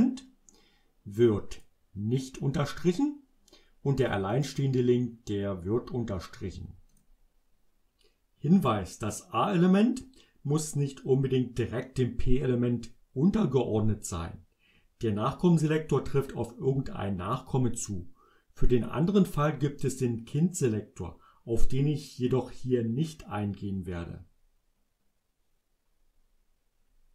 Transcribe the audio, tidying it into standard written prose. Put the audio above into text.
wird nicht unterstrichen und der alleinstehende Link, der wird unterstrichen. Hinweis: Das A-Element muss nicht unbedingt direkt dem P-Element untergeordnet sein. Der Nachkommenselektor trifft auf irgendein Nachkomme zu. Für den anderen Fall gibt es den Kindselektor, auf den ich jedoch hier nicht eingehen werde.